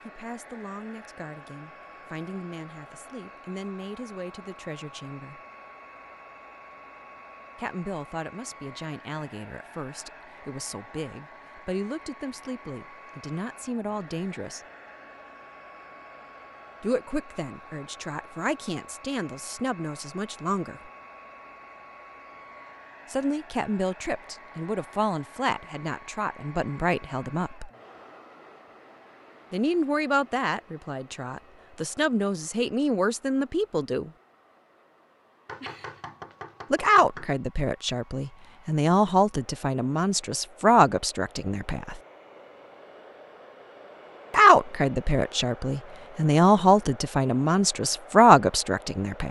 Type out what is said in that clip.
He passed the long-necked guard again, finding the man half asleep, and then made his way to the treasure chamber. Cap'n Bill thought it must be a giant alligator at first. It was so big, but he looked at them sleepily. It did not seem at all dangerous. "Do it quick then," urged Trot, "for I can't stand those snub-noses much longer." Suddenly, Cap'n Bill tripped and would have fallen flat had not Trot and Button-Bright held him up. "They needn't worry about that," replied Trot. "The snub-noses hate me worse than the people do." "Look out!" cried the parrot sharply, and they all halted to find a monstrous frog obstructing their path. "Out!" cried the parrot sharply, and they all halted to find a monstrous frog obstructing their path.